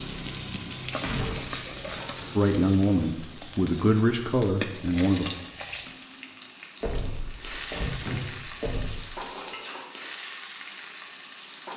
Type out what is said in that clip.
Bright young woman with a good rich color and one of them.